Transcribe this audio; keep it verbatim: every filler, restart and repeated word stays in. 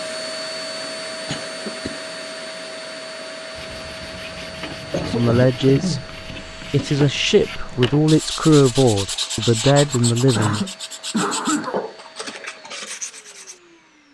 On the ledges, it is a ship with all its crew aboard, the dead and the living.